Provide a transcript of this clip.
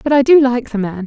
But I do like the man.